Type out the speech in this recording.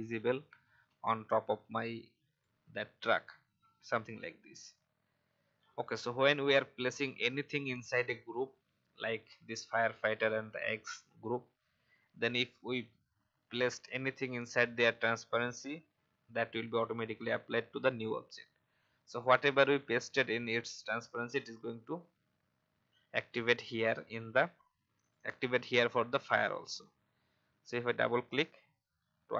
visible on top of that truck, something like this. Okay, so when we are placing anything inside a group like this firefighter and the X group, then if we placed anything inside their transparency, that will be automatically applied to the new object. So whatever we pasted in its transparency, it is going to activate here for the fire also. So if I double click to